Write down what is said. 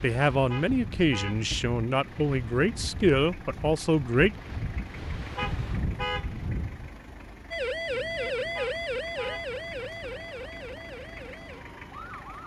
They have on many occasions shown not only great skill, but also great...